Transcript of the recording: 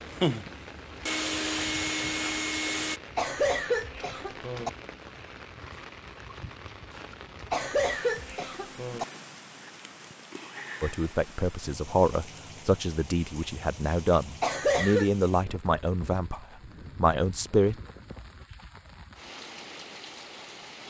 Or to effect purposes of horror, such as the deed which he had now done, merely in the light of my own vampire, my own spirit,